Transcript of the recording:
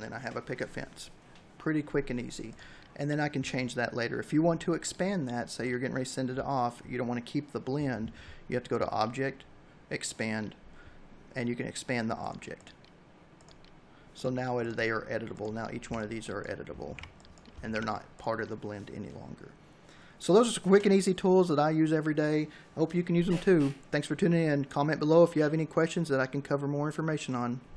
Then I have a picket fence. Pretty quick and easy. And then I can change that later. If you want to expand that, say you're getting ready to send it off, you don't want to keep the blend, you have to go to Object, Expand, and you can expand the object. So now they are editable. Now each one of these are editable, and they're not part of the blend any longer. So those are some quick and easy tools that I use every day. I hope you can use them too. Thanks for tuning in. Comment below if you have any questions that I can cover more information on.